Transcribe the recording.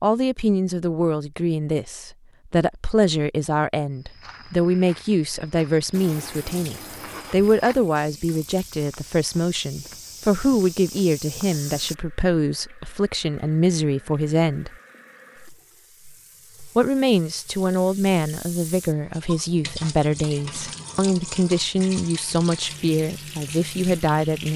All the opinions of the world agree in this, that pleasure is our end, though we make use of diverse means to attain it. They would otherwise be rejected at the first motion, for who would give ear to him that should propose affliction and misery for his end? What remains to an old man of the vigor of his youth and better days, among the condition you so much fear, as if you had died at